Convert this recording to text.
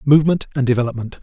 Movement and development.